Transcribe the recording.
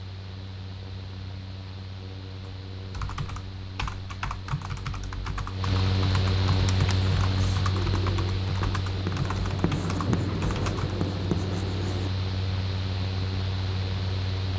(no speech)